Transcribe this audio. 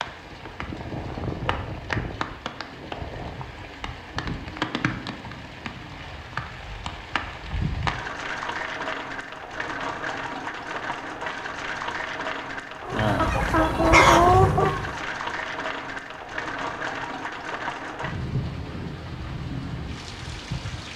(no speech)